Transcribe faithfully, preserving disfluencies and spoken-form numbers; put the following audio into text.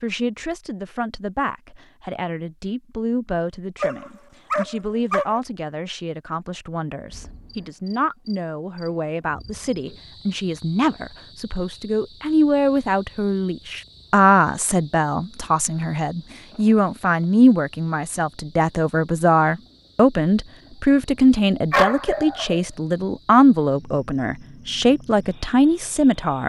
for she had twisted the front to the back, had added a deep blue bow to the trimming, and she believed that altogether she had accomplished wonders. He does not know her way about the city, and she is never supposed to go anywhere without her leash. Ah, said Belle, tossing her head, you won't find me working myself to death over a bazaar. Opened, proved to contain a delicately chased little envelope opener, shaped like a tiny scimitar